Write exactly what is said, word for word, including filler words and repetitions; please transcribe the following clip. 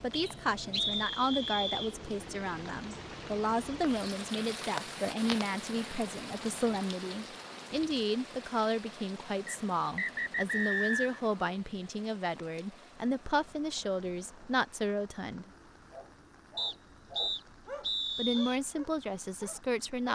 But these cautions were not all the guard that was placed around them. The laws of the Romans made it death for any man to be present at the solemnity. Indeed, the collar became quite small, as in the Windsor Holbein painting of Edward, and the puff in the shoulders not so rotund. But in more simple dresses, the skirts were not